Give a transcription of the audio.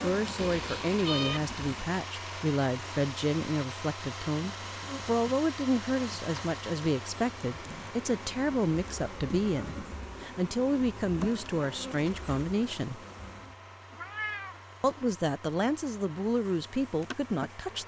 We're sorry for anyone who has to be patched, relied Fredjin in a reflective tone. For although it didn't hurt us as much as we expected, it's a terrible mix-up to be in, until we become used to our strange combination. What was that the lances of the Boolaroo's people could not touch